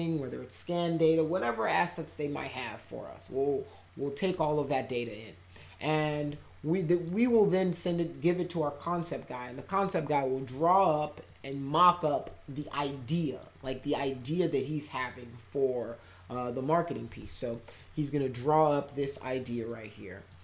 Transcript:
whether it's scan data, whatever assets they might have for us. We'll take all of that data in, and we will then give it to our concept guy, and the concept guy will draw up and mock up the idea, like the idea that he's having for the marketing piece. So he's going to draw up this idea right here.